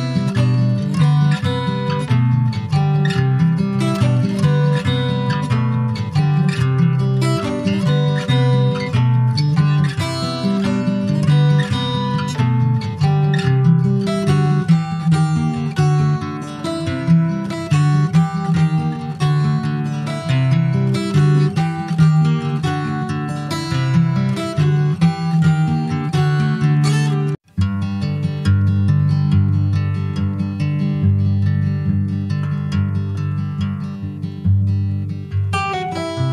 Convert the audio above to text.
(no speech)